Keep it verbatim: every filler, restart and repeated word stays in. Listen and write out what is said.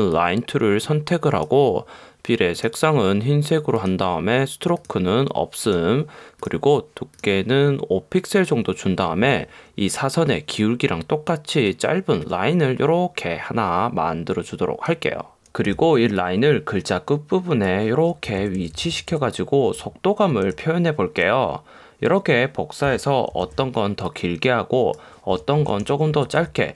라인 툴을 선택을 하고 빌의 색상은 흰색으로 한 다음에 스트로크는 없음, 그리고 두께는 오 픽셀 정도 준 다음에 이 사선의 기울기랑 똑같이 짧은 라인을 이렇게 하나 만들어 주도록 할게요. 그리고 이 라인을 글자 끝부분에 이렇게 위치시켜 가지고 속도감을 표현해 볼게요. 이렇게 복사해서 어떤 건 더 길게 하고 어떤 건 조금 더 짧게